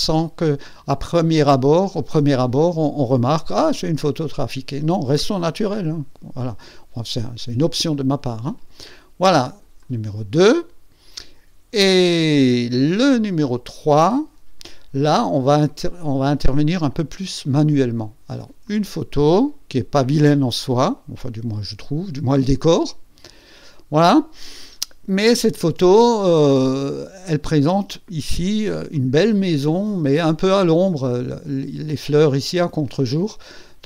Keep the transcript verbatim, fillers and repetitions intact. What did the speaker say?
sans qu'à premier abord, au premier abord, on, on remarque « Ah, c'est une photo trafiquée ». Non, restons naturels. Hein. Voilà. C'est une option de ma part. Hein. Voilà, numéro deux. Et le numéro trois, là, on va, on va intervenir un peu plus manuellement. Alors, une photo qui n'est pas vilaine en soi, enfin du moins je trouve, du moins le décor. Voilà. Mais cette photo, euh, elle présente ici une belle maison, mais un peu à l'ombre, les fleurs ici à contre-jour.